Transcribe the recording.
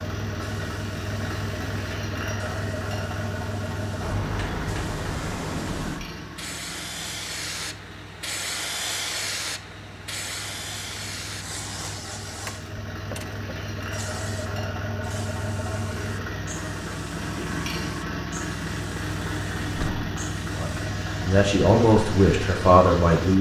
And that she almost wished her father might lose